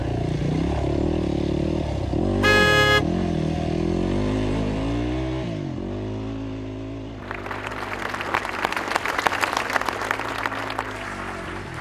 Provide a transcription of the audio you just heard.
(no speech)